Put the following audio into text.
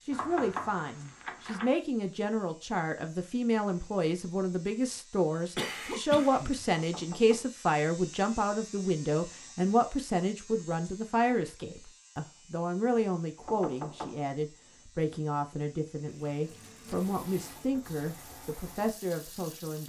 She's really fun. She's making a general chart of the female employees of one of the biggest stores to show what percentage, in case of fire, would jump out of the window and what percentage would run to the fire escape. Though I'm really only quoting, she added, breaking off in a different way, from what Miss Thinker, the professor of social and